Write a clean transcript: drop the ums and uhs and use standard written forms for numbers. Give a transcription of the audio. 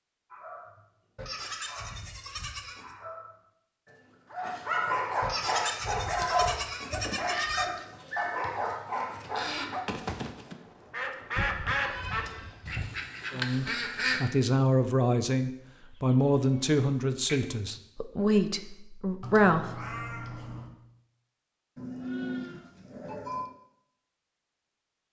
At his hour of rising by more than 200 suitors. Wait, Ralph.